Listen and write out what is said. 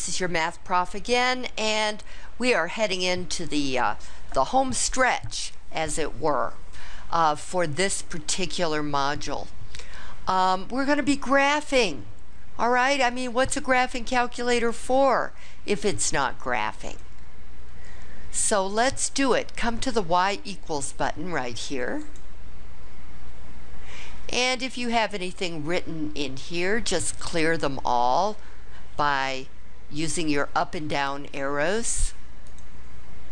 This is your math prof again, and we are heading into the home stretch, as it were, for this particular module. We're going to be graphing. All right, I mean, what's a graphing calculator for if it's not graphing? So let's do it. Come to the y equals button right here. And if you have anything written in here, just clear them all by using your up and down arrows.